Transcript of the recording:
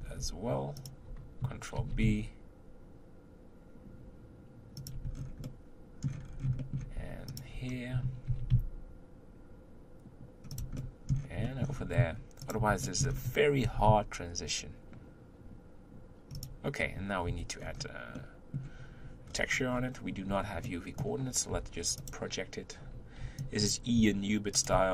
as well. Control B. And here. And over there. Otherwise, there's a very hard transition. Okay, and now we need to add texture on it. We do not have UV coordinates, so let's just project it. This is E and U-bit style.